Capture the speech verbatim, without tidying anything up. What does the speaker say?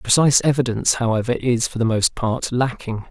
Precise evidence, however, is for the most part lacking.